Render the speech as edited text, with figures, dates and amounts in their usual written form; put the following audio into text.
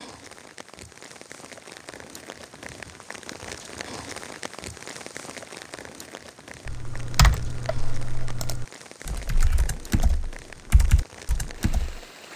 (no speech)